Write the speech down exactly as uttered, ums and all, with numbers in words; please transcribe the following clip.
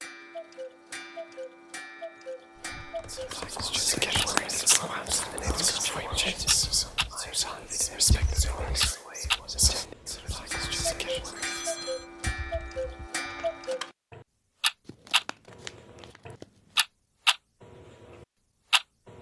(no speech)